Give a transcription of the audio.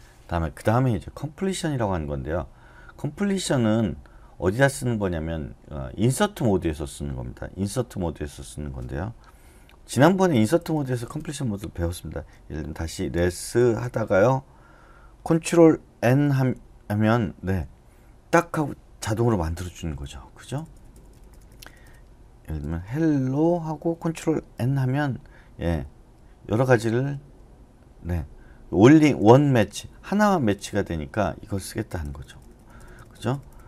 그 다음에 이제 컴플리션이라고 하는 건데요. 컴플리션은 어디다 쓰는 거냐면 인서트 모드에서 쓰는 겁니다. 인서트 모드에서 쓰는 건데요. 지난번에 인서트 모드에서 컴플리션 모드를 배웠습니다. 예를 들면 다시 레스 하다가요, 컨트롤 N 하면 네, 딱 하고 자동으로 만들어 주는 거죠. 그죠? 예를 들면 헬로 하고 컨트롤 N 하면 예, 여러 가지를 네, only one 매치, 하나만 매치가 되니까 이걸 쓰겠다 하는 거죠. 그죠?